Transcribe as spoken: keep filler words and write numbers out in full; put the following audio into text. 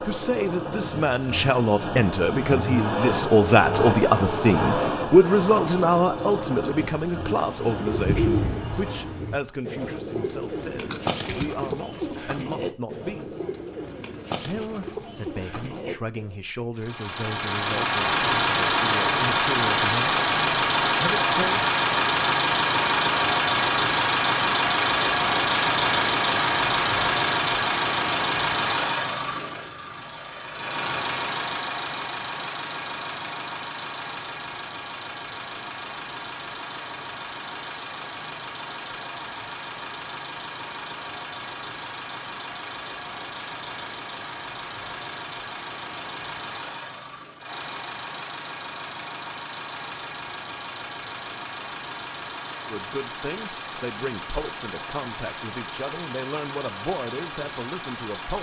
To say that this man shall not enter because he is this or that or the other thing would result in our ultimately becoming a class organization, which, as Confucius himself says, we are not and must not be. Well, said Bacon, shrugging his shoulders as though the result of immaterial to him. Have it so. A good thing. They bring poets into contact with each other, and they learn what a bore it is to have to listen to a poem.